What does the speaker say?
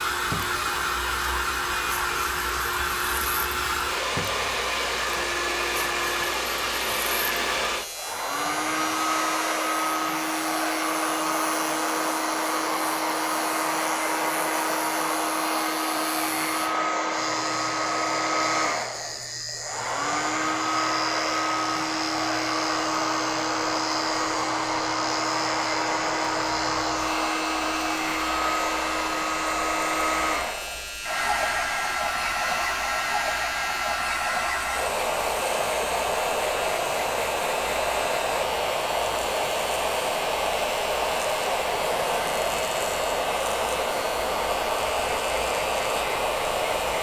(no speech)